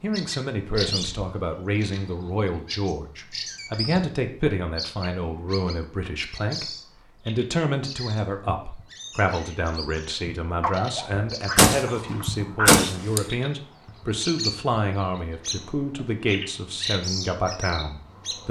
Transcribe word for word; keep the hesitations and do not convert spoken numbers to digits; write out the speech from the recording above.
Hearing so many persons talk about raising the Royal George, I began to take pity on that fine old ruin of British plank, and determined to have her up. Travelled down the Red Sea to Madras, and at the head of a few sepoys and Europeans, pursued the flying army of Tipu to the gates of Seringapatam.